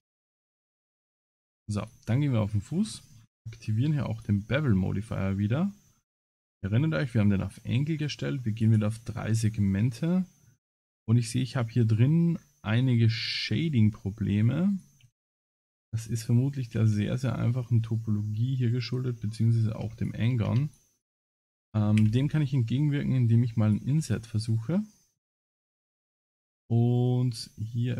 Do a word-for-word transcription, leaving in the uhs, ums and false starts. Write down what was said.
So, dann gehen wir auf den Fuß. Aktivieren hier auch den Bevel Modifier wieder. Erinnert euch, wir haben den auf Angle gestellt. Wir gehen wieder auf drei Segmente. Und ich sehe, ich habe hier drin einige Shading-Probleme. Das ist vermutlich der sehr, sehr einfachen Topologie hier geschuldet, beziehungsweise auch dem Angern. Ähm, dem kann ich entgegenwirken, indem ich mal ein Inset versuche. Und hier